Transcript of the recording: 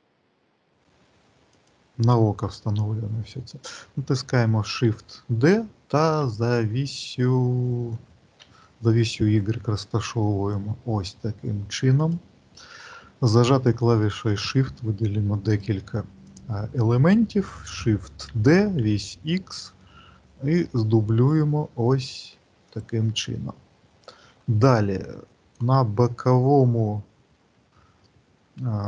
На око встановлено все це. Натискаємо Shift-D та за вісю Y розташовуємо ось таким чином. Зажати клавішою Shift виділимо декілька елементів. Shift-D, вісь X і здублюємо ось таким чином. Далі на боковому